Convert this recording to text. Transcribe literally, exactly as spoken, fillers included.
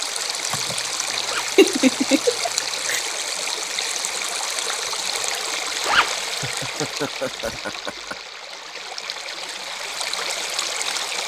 (no speech)